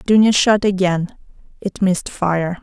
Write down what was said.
Dunja shot again. It missed fire.